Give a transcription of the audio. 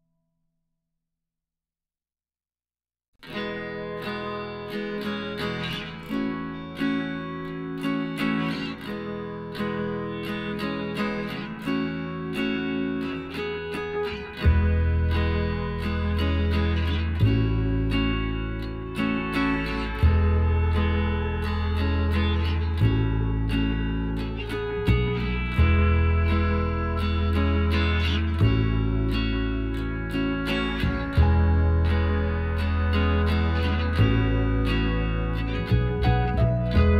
(no speech)